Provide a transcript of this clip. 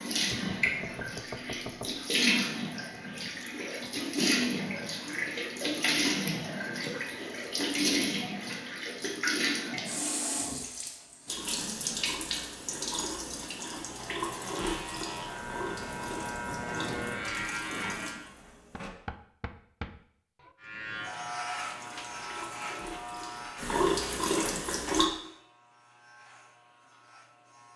(no speech)